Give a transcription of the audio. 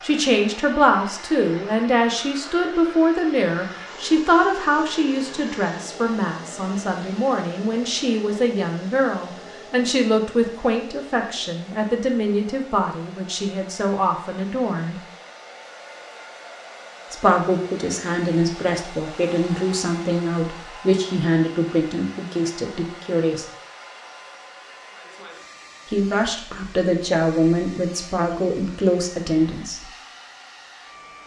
She changed her blouse, too, and as she stood before the mirror, she thought of how she used to dress for Mass on Sunday morning when she was a young girl, and she looked with quaint affection at the diminutive body which she had so often adorned. Spargo put his hand in his breast pocket and drew something out, which he handed to Britton, who gazed at it curious. He rushed after the charwoman with Spargo in close attendance.